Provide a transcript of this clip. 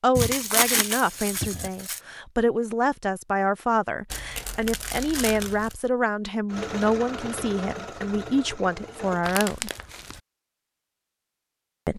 "Oh, it is ragged enough," answered they, "but it was left us by our father, and if any man wraps it around him, no one can see him, and we each want it for our own."